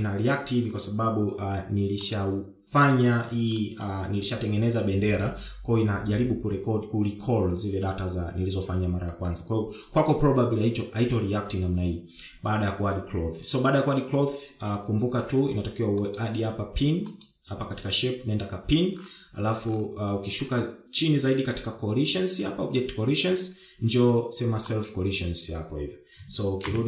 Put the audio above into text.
na React hivi kwa sababu nilishafanya hii nilishatengeneza bendera, kwa hiyo inajaribu kurecall zile data za nilizofanya mara ya kwanza. Kwa hiyo kwako probably haito react namna hii baada ya kuadd cloth. So baada ya kuadd cloth, kumbuka tu inatakiwa add hapa pin hapa katika shape, nenda ka pin, alafu ukishuka chini zaidi katika collisions hapa, object collisions, njoo sema self collisions hapo hivi. So ukirudi